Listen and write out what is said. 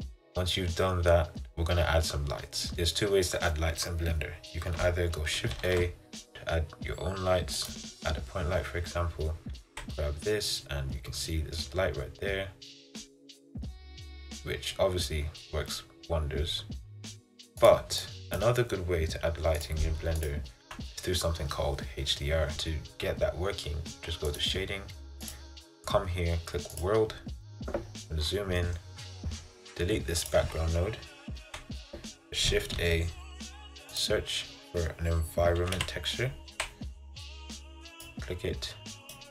Once you've done that, we're going to add some lights. There's two ways to add lights in Blender. You can either go Shift A to add your own lights, add a point light for example, grab this and you can see this light right there, which obviously works wonders. But another good way to add lighting in Blender is through something called HDR. To get that working, just go to Shading, come here, click World, and zoom in, delete this background node, Shift A, search for an environment texture, click it,